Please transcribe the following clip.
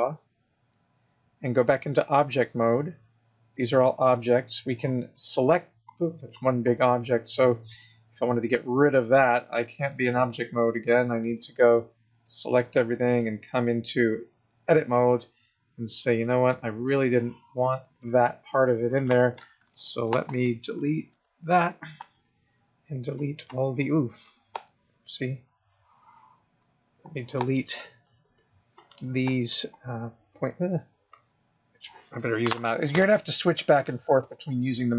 and go back into object mode. These are all objects. We can select, there's one big object, so if I wanted to get rid of that, I can't be in object mode again. I need to go select everything and come into edit mode and say, you know what, I really didn't want that part of it in there, so let me delete that and delete all the oof. See? Let me delete these I better use them out. You're going to have to switch back and forth between using them